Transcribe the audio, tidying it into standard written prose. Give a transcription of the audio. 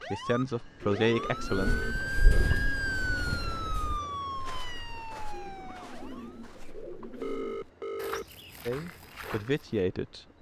His sense of prosaic excellence. Okay. But vitiated.